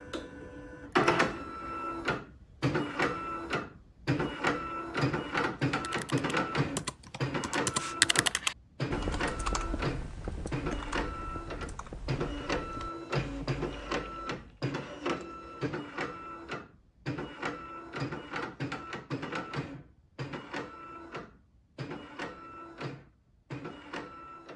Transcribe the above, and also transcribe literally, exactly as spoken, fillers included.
(no speech)